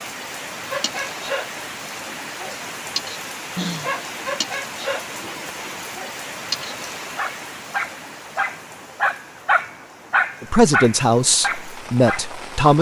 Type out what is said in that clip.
The president's house met